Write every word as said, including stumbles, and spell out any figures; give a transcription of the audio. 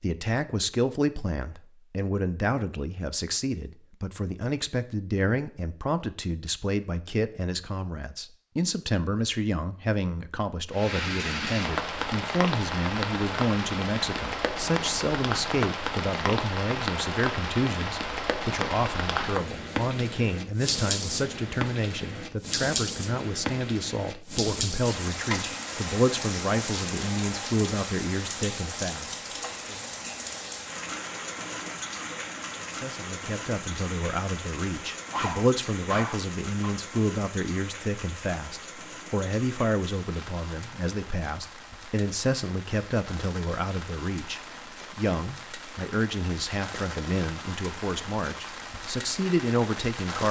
The attack was skillfully planned and would undoubtedly have succeeded but for the unexpected daring and promptitude displayed by Kit and his comrades. In September, Mister Young, having accomplished all that he had intended, informed his men that he was going to New Mexico. Such seldom escape without broken legs or severe contusions, which are often incurable. On they came, and this time with such determination that the trappers could not withstand the assault, but were compelled to retreat. The bullets from the rifles of the Indians flew about their ears thick and fast. Incessantly kept up until they were out of their reach. The bullets from the rifles of the Indians flew about their ears thick and fast, for a heavy fire was opened upon them as they passed, and incessantly kept up until they were out of their reach. Young, by urging his half-drunken men into a forced march, succeeded in overtaking Carter